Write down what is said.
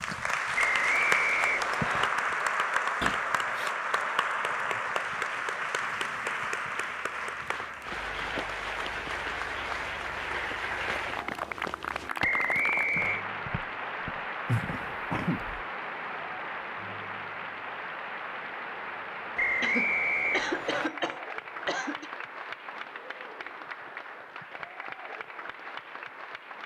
(no speech)